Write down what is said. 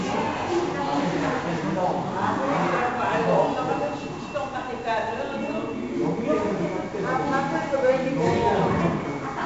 (no speech)